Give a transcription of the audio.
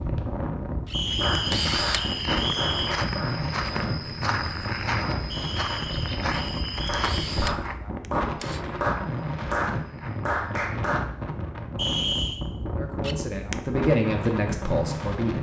Coincident at the beginning of the next pulse or beat.